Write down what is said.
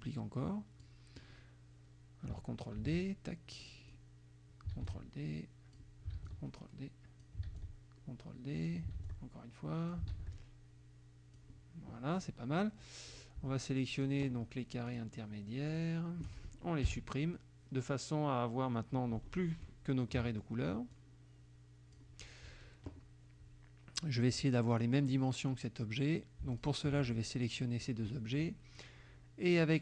complique encore. Alors CTRL D, tac, CTRL D, CTRL D, CTRL D, encore une fois. Voilà, c'est pas mal. On va sélectionner donc les carrés intermédiaires, on les supprime, de façon à avoir maintenant donc plus que nos carrés de couleur. Je vais essayer d'avoir les mêmes dimensions que cet objet. Donc pour cela, je vais sélectionner ces deux objets. Et avec